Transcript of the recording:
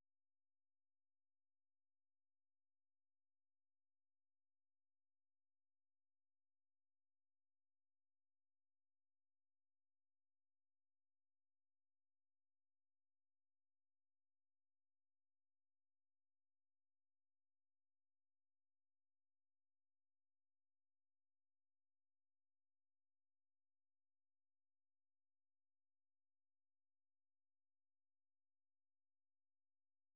(no speech)